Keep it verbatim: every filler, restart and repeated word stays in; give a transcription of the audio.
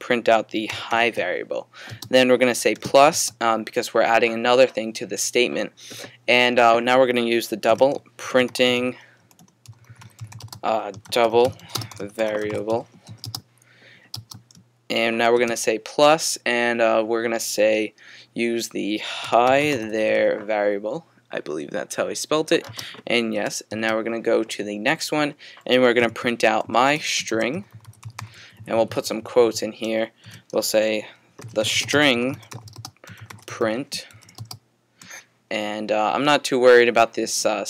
print out the high variable. Then we're going to say plus um, because we're adding another thing to the statement. And uh, now we're going to use the double, printing uh, double variable. And now we're going to say plus, and uh, we're going to say use the high there variable. I believe that's how I spelled it. And yes, and now we're going to go to the next one, and we're going to print out my string. And we'll put some quotes in here. We'll say the string print. And uh, I'm not too worried about this uh,